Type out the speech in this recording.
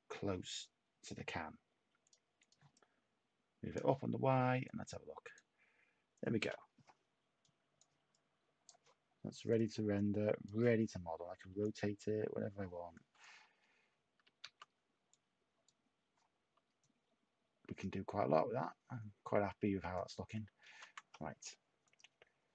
close to the can. Move it up on the Y, and let's have a look. There we go. That's ready to render, ready to model. I can rotate it whatever I want. We can do quite a lot with that. I'm quite happy with how that's looking. Right.